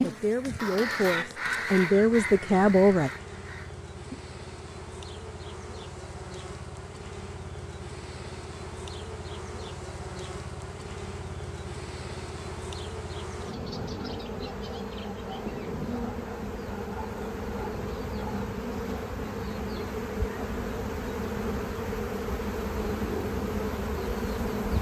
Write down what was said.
But there was the old horse, and there was the cab all right.